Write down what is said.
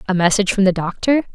A message from the doctor?